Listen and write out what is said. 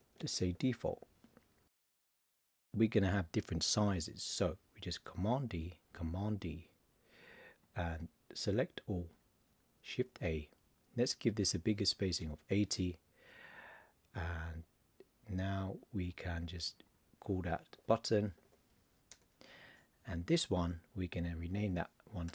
let's say default. We're going to have different sizes, so we just Command D, and select all, Shift A. Let's give this a bigger spacing of 80, and now we can just call that button, and this one we're going to rename that one